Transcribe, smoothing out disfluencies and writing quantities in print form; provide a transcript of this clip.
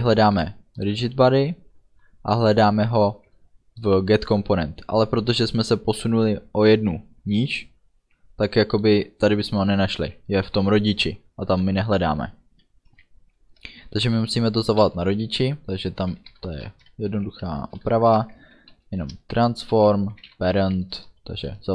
hledáme rigid body a hledáme ho v get component, ale protože jsme se posunuli o jednu níž, tak jakoby tady bychom ho nenašli, je v tom rodiči a tam my nehledáme. Takže my musíme to zavolat na rodiči, takže tam to je jednoduchá oprava, jenom transform parent, takže